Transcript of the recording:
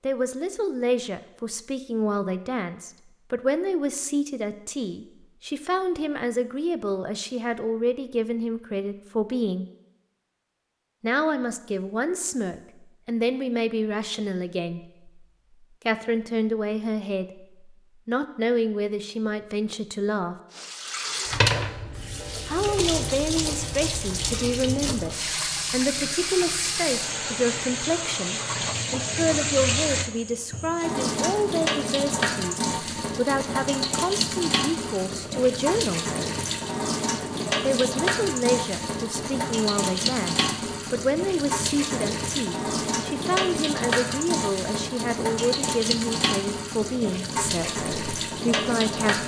There was little leisure for speaking while they danced, but when they were seated at tea, she found him as agreeable as she had already given him credit for being. "Now I must give one smirk, and then we may be rational again." Catherine turned away her head, not knowing whether she might venture to laugh. "How are your various dresses to be remembered, and the particular state of your complexion and curl of your hair to be described in all their diversities, without having constant recourse to a journal?" There was little leisure for speaking while they danced, but when they were seated at tea, she found him as agreeable as she had already given him credit for being, "Sir," replied Catherine.